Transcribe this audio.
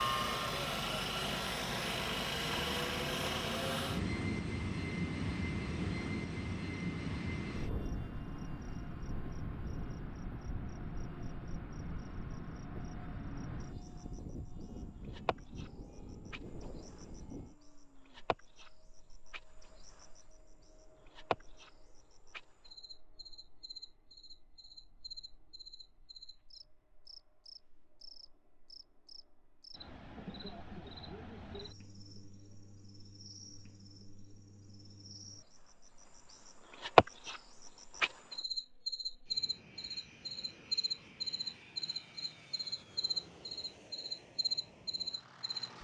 (no speech)